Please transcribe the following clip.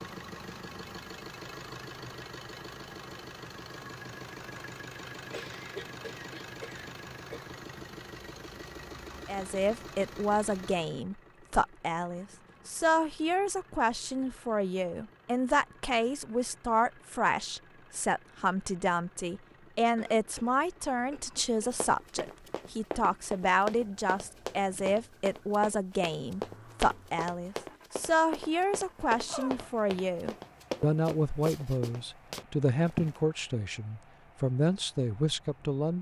As if it was a game, thought Alice. So here's a question for you. In that case, we start fresh, said Humpty Dumpty. And it's my turn to choose a subject. He talks about it just as if it was a game, thought Alice. So here's a question for you. Run out with white bows to the Hampton Court station. From thence they whisk up to London.